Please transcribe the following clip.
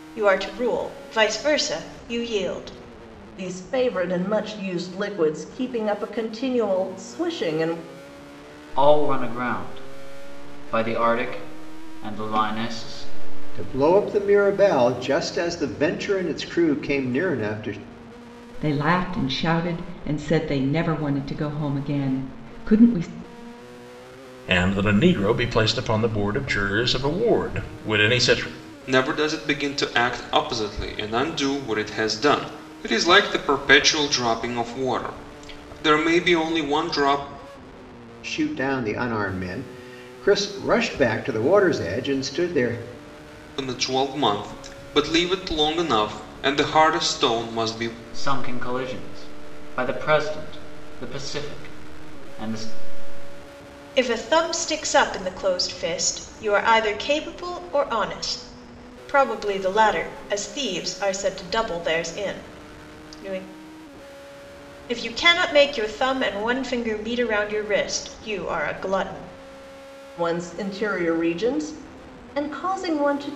You are to rule. Vice versa, you yield. These favorite and much-used liquids keeping up a continual swishing and... all run aground. By the Arctic and the Lionists. To blow up the Mirabelle just as the Venture and its crew came near enough to... They laughed and shouted and said they never wanted to go home again. Couldn't we... And that a Negro be placed upon the board of jurors of a ward. Would any such... Never does it begin to act oppositely and undo what it has done. It is like the perpetual dropping of water. There may be only one drop... Shoot down the unarmed men. Chris rushed back to the water's edge and stood there. In the 12th month, but leave it long enough, and the heart of stone must be sunk in collisions by the President, the Pacific, and the... If a thumb sticks up in the closed fist, you are either capable or honest. Probably the latter, as thieves are said to double theirs in. If you cannot make your thumb and one finger meet around your wrist, you are a glutton. One's interior regions, and causing one to